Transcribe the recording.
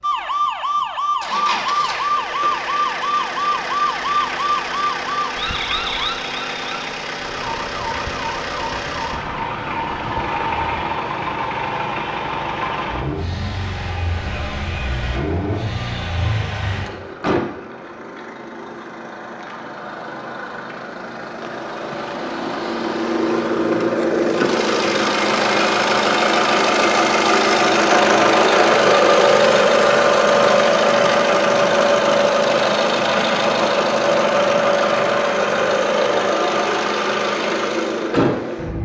(no speech)